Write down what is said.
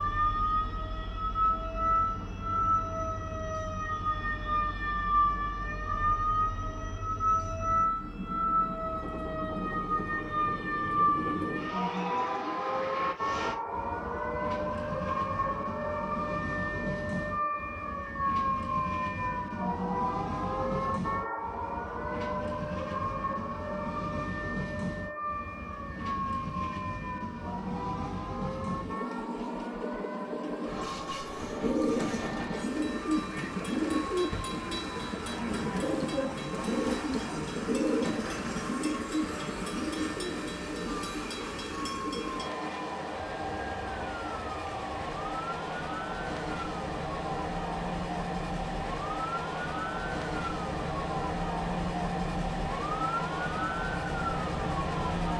(no speech)